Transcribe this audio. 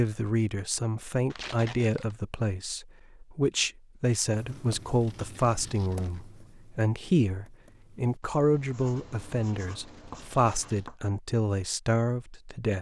give the reader some faint idea of the place, which, they said, was called the fasting room, and here incorrigible offenders fasted until they starved to death.